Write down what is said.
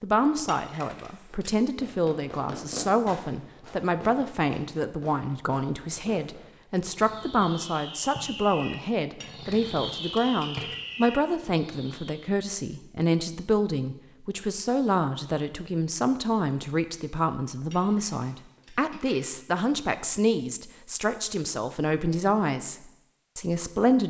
The Barmecide, however, pretended to fill their glasses so often that my brother feigned that the wine had gone into his head, and struck the Barmecide such a blow on the head that he fell to the ground. My brother thanked them for their courtesy, and entered the building, which was so large that it took him some time to reach the apartments of the Barmecide. At this the hunchback sneezed, stretched himself, and opened his eyes. Seeing a splendid